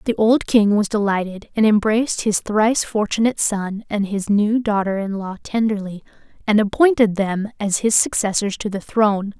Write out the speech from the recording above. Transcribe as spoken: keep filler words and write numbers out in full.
The old king was delighted and embraced his thrice fortunate son and his new daughter-in-law tenderly, and appointed them as his successors to the throne.